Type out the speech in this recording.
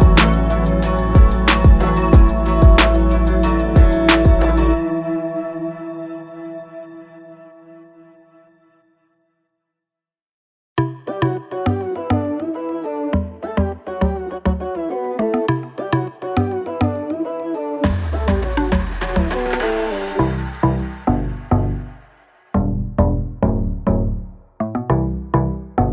(no speech)